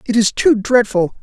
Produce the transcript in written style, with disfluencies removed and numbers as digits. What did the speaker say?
It is too dreadful.